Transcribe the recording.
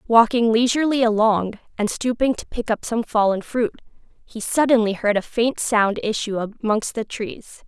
Walking leisurely along and stooping to pick up some fallen fruit, he suddenly heard a faint sound issue amongst the trees.